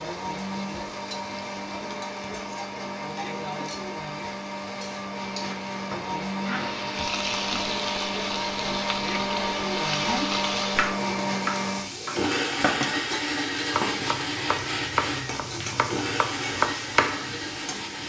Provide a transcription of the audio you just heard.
(no speech)